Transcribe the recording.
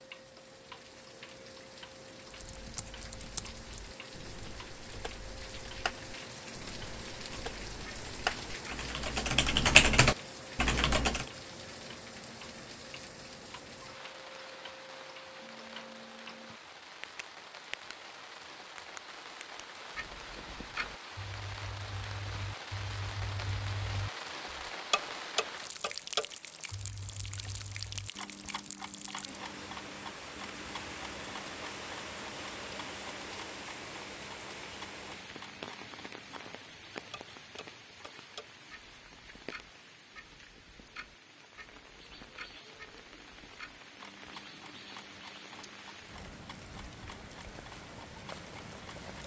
(no speech)